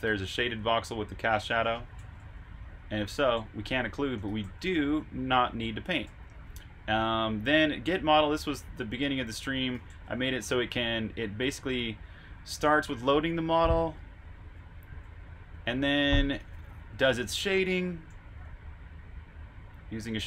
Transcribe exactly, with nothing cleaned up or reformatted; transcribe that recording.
there's a shaded voxel with the cast shadow. And if so, we can't occlude, but we do not need to paint. Um, then get model, this was the beginning of the stream. I made it so it can, it basically starts with loading the model and then does its shading using a